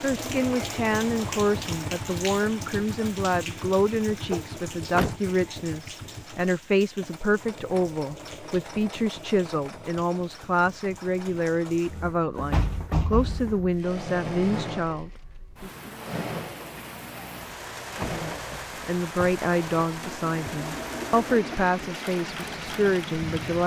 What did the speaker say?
Her skin was tan and coarsened, but the warm, crimson blood glowed in her cheeks with a dusky richness, and her face was a perfect oval, with features chiseled in almost classic regularity of outline. Close to the window sat Min's child, and the bright-eyed dog beside him. Alfred's passive face was discouraging but delightful.